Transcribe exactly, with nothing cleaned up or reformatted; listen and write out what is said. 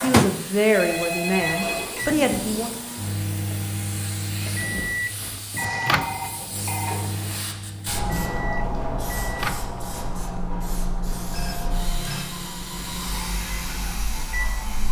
He was a very worthy man, but he had one.